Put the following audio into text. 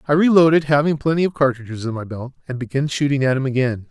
I reloaded, having plenty of cartridges in my belt, and began shooting at him again.